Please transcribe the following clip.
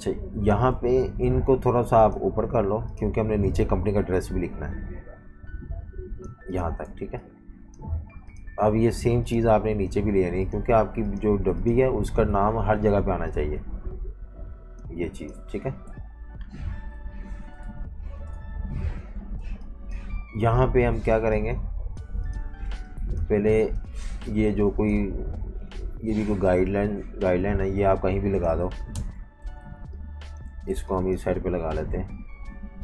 अच्छा, यहाँ पे इनको थोड़ा सा आप ऊपर कर लो क्योंकि हमने नीचे कंपनी का एड्रेस भी लिखना है यहाँ तक, ठीक है। अब ये सेम चीज़ आपने नीचे भी ले रही है क्योंकि आपकी जो डब्बी है उसका नाम हर जगह पे आना चाहिए, ये चीज़, ठीक है। यहाँ पे हम क्या करेंगे, पहले ये जो कोई ये भी कोई गाइडलाइन है, ये आप कहीं भी लगा दो, इसको हम इस साइड पे लगा लेते हैं।